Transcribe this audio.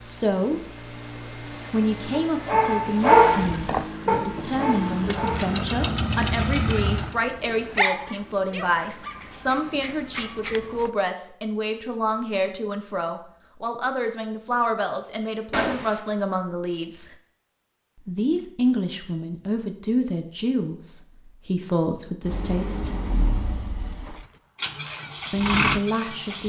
So, when you came up to say goodnight to me, you were determined on this adventure? On every breeze, bright airy spirits came floating by. Some fanned her cheek with their cool breath and waved her long hair to and fro, while others rang the flower bells and made a pleasant rustling among the leaves. These Englishwomen overdo their jewels, he thought with distaste. Bringing the lash of the